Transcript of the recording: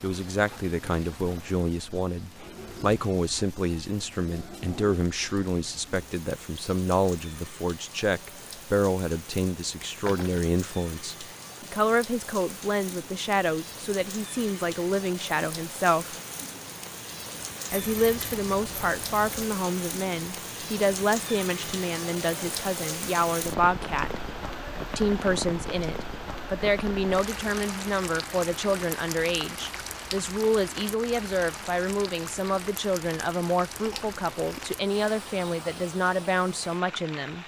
It was exactly the kind of will Julius wanted. Michael was simply his instrument, and Durham shrewdly suspected that from some knowledge of the forged check, Beryl had obtained this extraordinary influence. The color of his coat blends with the shadows so that he seems like a living shadow himself. As he lives for the most part far from the homes of men, he does less damage to man than does his cousin, Yowler the Bobcat. 15 persons in it, but there can be no determined number for the children under age. This rule is easily observed by removing some of the children of a more fruitful couple to any other family that does not abound so much in them.